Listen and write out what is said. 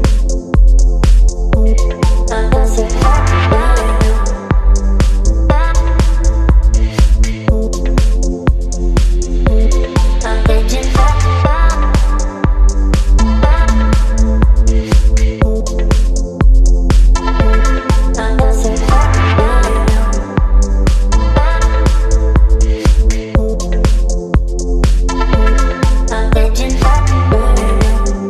(no speech)